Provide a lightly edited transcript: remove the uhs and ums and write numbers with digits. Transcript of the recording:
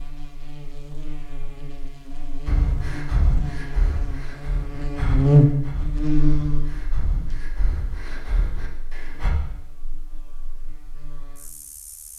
(no speech)